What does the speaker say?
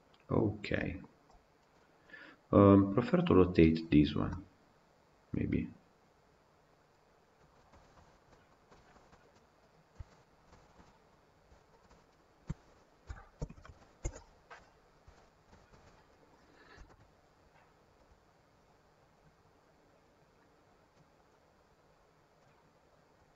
Okay. Prefer to rotate this one, maybe.